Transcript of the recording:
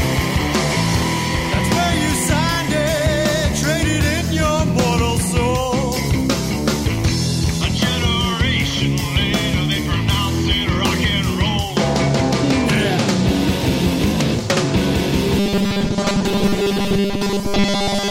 (no speech)